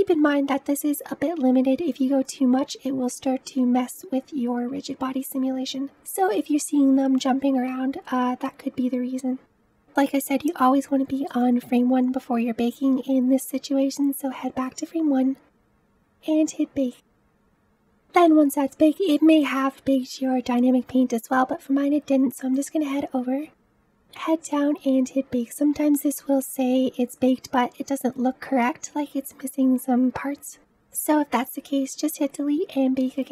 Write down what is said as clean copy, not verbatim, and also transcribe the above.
Keep in mind that this is a bit limited. If you go too much, it will start to mess with your rigid body simulation. So if you're seeing them jumping around, that could be the reason. Like I said, you always want to be on frame 1 before you're baking in this situation, so head back to frame 1 and hit bake. Then once that's baked, it may have baked your dynamic paint as well, but for mine it didn't, so I'm just going to head down and hit bake. Sometimes this will say it's baked, but it doesn't look correct, like it's missing some parts. So if that's the case, just hit delete and bake again.